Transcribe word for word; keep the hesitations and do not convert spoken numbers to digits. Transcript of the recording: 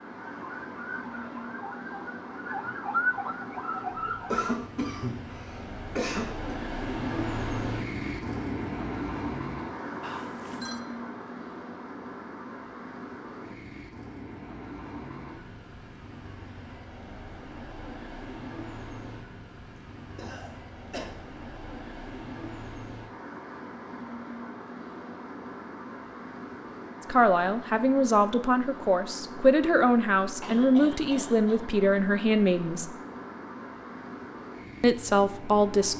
Carlisle, having resolved upon her course, quitted her own house, and removed to East Lynne with Peter and her handmaidens, itself all discord.